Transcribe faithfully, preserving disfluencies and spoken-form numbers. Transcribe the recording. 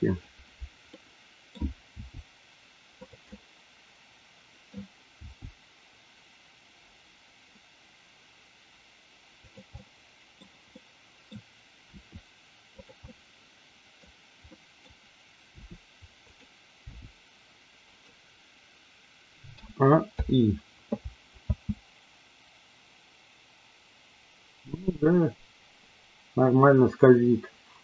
Bien. Ah, y ну, да, нормально скользит.